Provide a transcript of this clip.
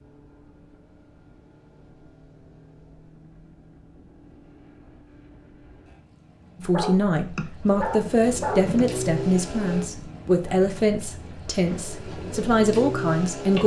49 marked the first definite step in his plans, with elephants, tents, supplies of all kinds, and